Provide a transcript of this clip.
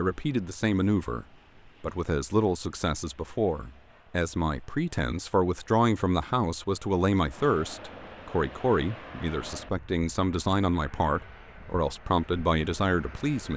I repeated the same manoeuvre, but with as little success as before, as my pretence for withdrawing from the house was to allay my thirst. Kory Kory, either suspecting some design on my part, or else prompted by a desire to please